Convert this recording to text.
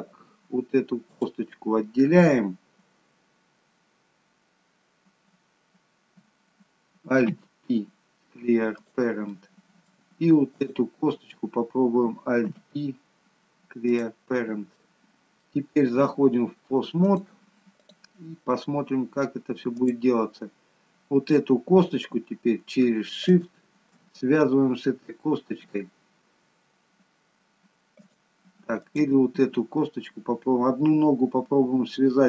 Вот эту косточку отделяем. Alt-I, Clear Parent. И вот эту косточку попробуем Alt-I, Clear Parent. Теперь заходим в POS-мод и посмотрим, как это все будет делаться. Вот эту косточку теперь через Shift связываем с этой косточкой. Так, или вот эту косточку попробуем. Одну ногу попробуем связать